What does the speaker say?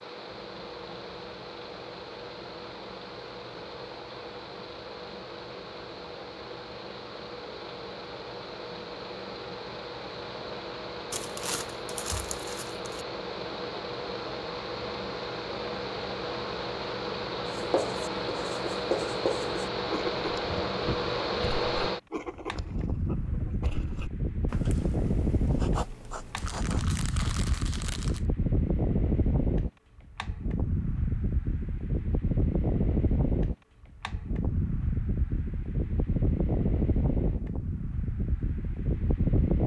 (no speech)